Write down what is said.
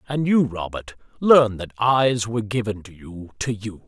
And you, Robert, learn that eyes were given to you.